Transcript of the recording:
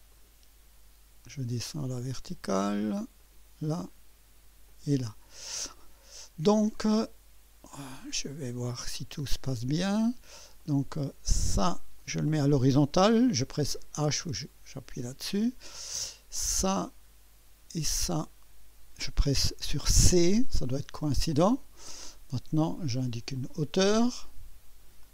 Je descends à la verticale, là et là. Donc, je vais voir si tout se passe bien. Donc ça, je le mets à l'horizontale, je presse H ou j'appuie là-dessus. Ça et ça, je presse sur C, ça doit être coïncident. Maintenant, j'indique une hauteur.